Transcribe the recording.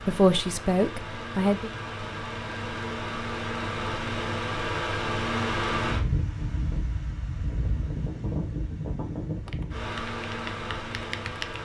Before she spoke, I had...